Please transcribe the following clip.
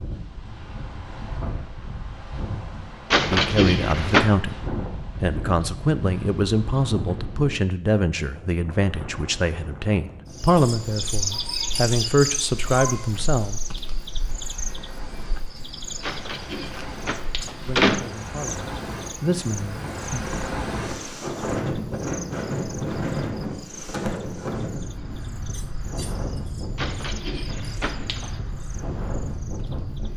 be carried out of the county, and consequently it was impossible to push into Devonshire the advantage which they had obtained. Parliament, therefore, having first subscribed it themselves, this man